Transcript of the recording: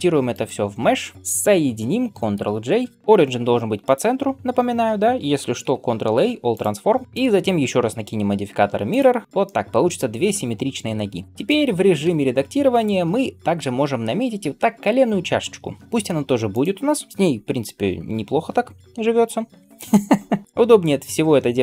Конвертируем это все в Mesh, соединим, Ctrl-J, Origin должен быть по центру, напоминаю, да, если что, Ctrl-A, All Transform, и затем еще раз накинем модификатор Mirror, вот так, получится две симметричные ноги. Теперь в режиме редактирования мы также можем наметить вот так коленную чашечку, пусть она тоже будет у нас, с ней, в принципе, неплохо так живется. Удобнее от всего это делать